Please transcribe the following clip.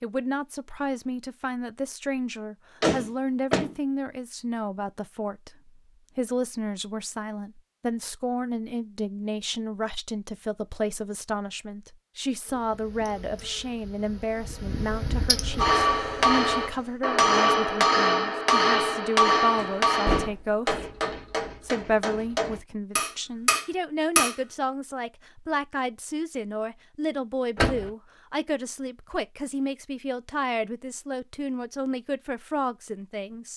It would not surprise me to find that this stranger has learned everything there is to know about the fort." His listeners were silent. Then scorn and indignation rushed in to fill the place of astonishment. She saw the red of shame and embarrassment mount to her cheeks, and then she covered her eyes with her hands. "He has to do with Baldos, I'll take oath," said Beverly with conviction. "You don't know no good songs like Black-Eyed Susan or Little Boy Blue. I go to sleep quick 'cause he makes me feel tired with his slow tune what's only good for frogs and things."